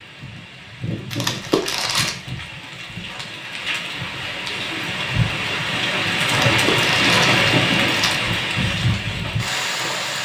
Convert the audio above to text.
(no speech)